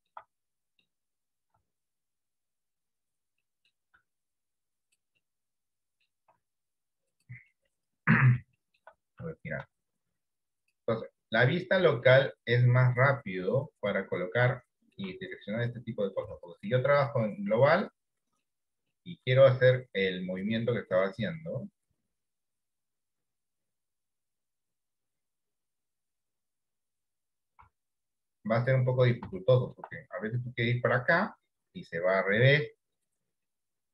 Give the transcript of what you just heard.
A ver, mira. Entonces, la vista local es más rápido para colocar y direccionar este tipo de cosas. Porque si yo trabajo en global y quiero hacer el movimiento que estaba haciendo, va a ser un poco dificultoso, porque a veces tú quieres ir para acá y se va al revés.